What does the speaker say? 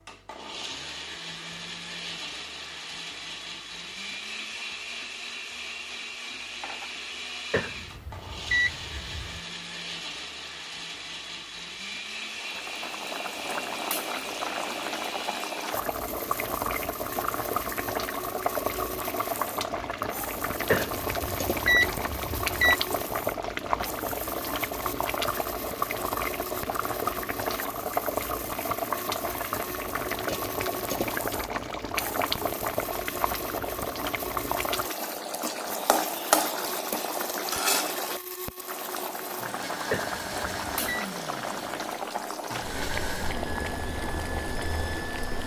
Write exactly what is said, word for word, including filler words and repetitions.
(no speech)